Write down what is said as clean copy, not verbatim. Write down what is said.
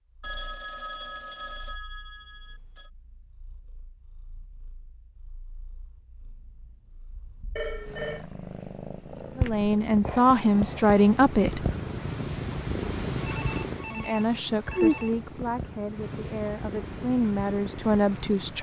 Lane and saw him striding up it. And Anna shook her sleek black head with the air of explaining matters to an obtuse child.